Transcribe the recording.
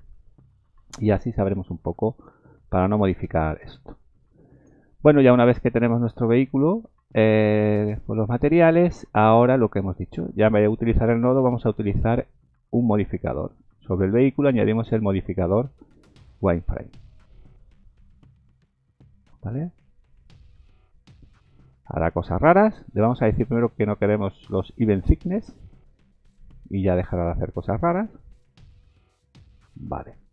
Y así sabremos un poco para no modificar esto. Bueno, ya una vez que tenemos nuestro vehículo con los materiales, ahora lo que hemos dicho, ya en vez de utilizar el nodo vamos a utilizar un modificador. Sobre el vehículo añadimos el modificador wireframe. ¿Vale? Hará cosas raras. Le vamos a decir primero que no queremos los event thickness y ya dejará de hacer cosas raras. Vale.